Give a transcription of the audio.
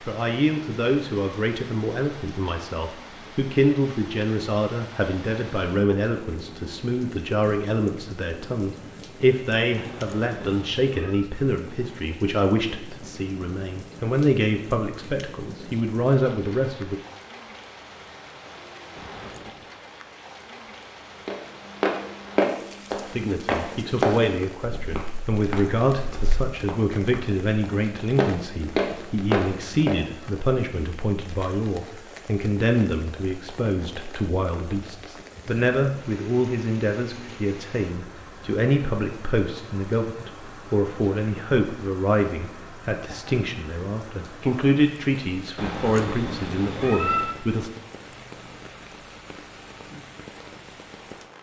For I yield to those who are greater and more eloquent than myself, who kindled with generous ardour, have endeavoured by Roman eloquence to smooth the jarring elements of their tongues, if they have left unshaken any pillar of history which I wished to see remain. And when they gave public spectacles, he would rise up with the rest of the dignity he took away the equestrian, and with regard to such as were convicted of any great delinquency, he even exceeded the punishment appointed by law, and condemned them to be exposed to wild beasts. But never with all his endeavours could he attain to any public post in the government, or afford any hope of arriving at distinction thereafter. He concluded treaties with foreign princes in the Forum, with a